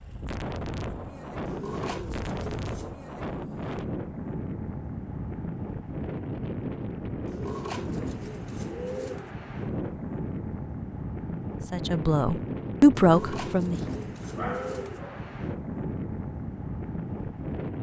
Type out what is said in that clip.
Such a blow. You broke from the